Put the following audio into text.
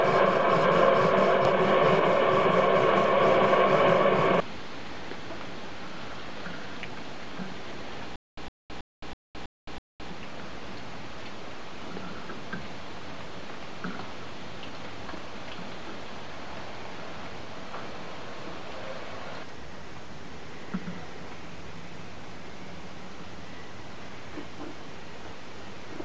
(no speech)